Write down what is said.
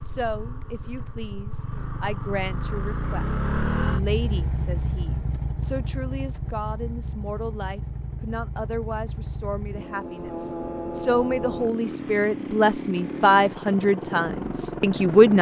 So, if you please, I grant your request. Lady, says he, so truly as God in this mortal life could not otherwise restore me to happiness, so may the Holy Spirit bless me 500 times. I think you would not.